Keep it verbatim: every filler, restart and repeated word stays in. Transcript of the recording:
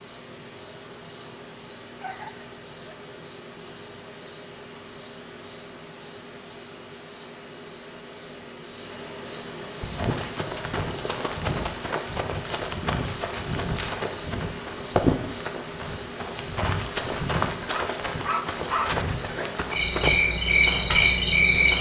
(no speech)